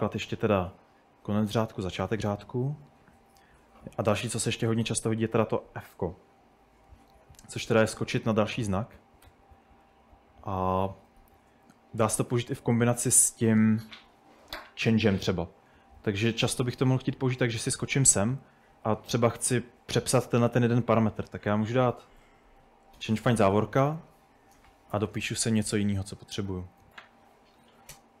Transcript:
Pak ještě teda konec řádku, začátek řádku. A další, co se ještě hodně často vidí, je teda to F-ko. Což teda je skočit na další znak. A dá se to použít i v kombinaci s tím changem třeba. Takže často bych to mohl chtít použít tak, že si skočím sem a třeba chci přepsat ten jeden parametr. Tak já můžu dát change find závorka a dopíšu se něco jiného, co potřebuju.